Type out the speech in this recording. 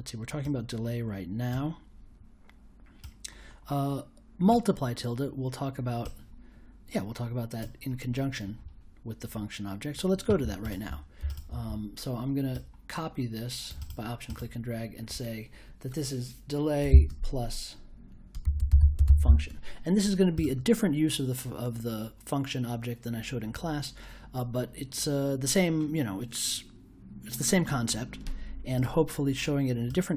Let's see, we're talking about delay right now. Multiply tilde, we'll talk about that in conjunction with the function object. So let's go to that right now. So I'm going to copy this by option click and drag and say that this is delay plus function. And this is going to be a different use of the function object than I showed in class, but it's the same, it's the same concept, and hopefully showing it in a different